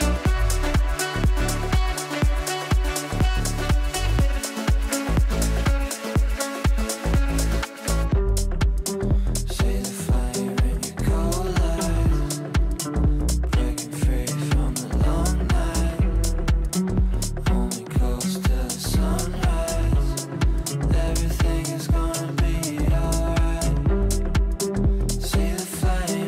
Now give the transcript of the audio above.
(no speech)